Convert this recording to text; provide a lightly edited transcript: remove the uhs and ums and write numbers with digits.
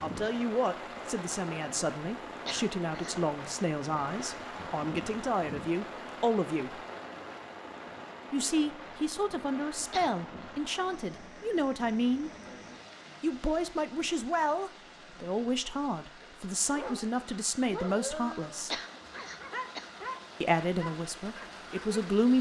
"I'll tell you what," said the Semiad suddenly, shooting out its long snail's eyes. "I'm getting tired of you. All of you." "You see, he's sort of under a spell. Enchanted. You know what I mean." "You boys might wish as well." They all wished hard, for the sight was enough to dismay the most heartless. He added in a whisper, "It was a gloomy